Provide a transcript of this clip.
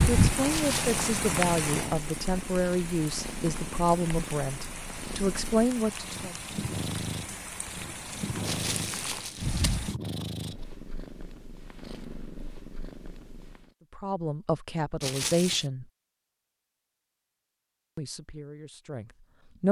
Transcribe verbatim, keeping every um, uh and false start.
To explain what fixes the value of the temporary use is the problem of rent. To explain what to the problem of capitalization. Superior strength.